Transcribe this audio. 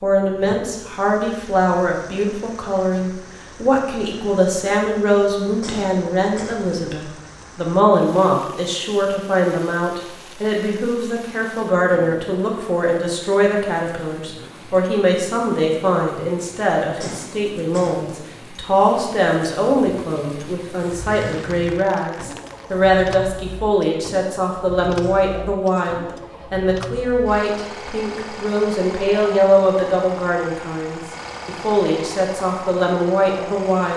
For an immense, hardy flower of beautiful coloring, what can equal the salmon rose, moutan, wren Elizabeth? The mullein moth is sure to find them out, and it behooves the careful gardener to look for and destroy the caterpillars, or he may someday find, instead of his stately mulleins, tall stems only clothed with unsightly gray rags. The rather dusky foliage sets off the lemon white of the wild, and the clear white, pink, rose, and pale yellow of the double garden kinds. The foliage sets off the lemon white of the wild,